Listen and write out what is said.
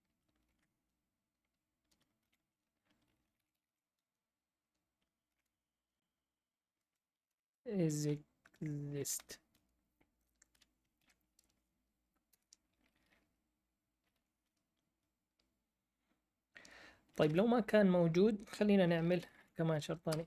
exist. طيب لو ما كان موجود خلينا نعمل كمان شرط ثاني.